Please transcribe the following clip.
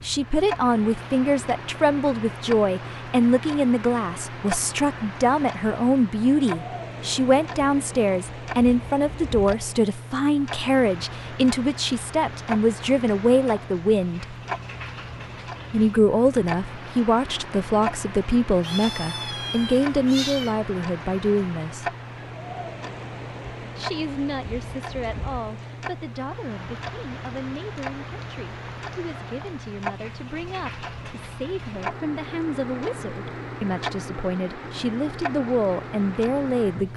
She put it on with fingers that trembled with joy, and looking in the glass, was struck dumb at her own beauty. She went downstairs, and in front of the door stood a fine carriage, into which she stepped and was driven away like the wind. When he grew old enough, he watched the flocks of the people of Mecca, and gained a meager livelihood by doing this. She is not your sister at all, but the daughter of the king of a neighboring country, who is given to your mother to bring up, to save her from the hands of a wizard. Much disappointed, she lifted the wool, and there lay the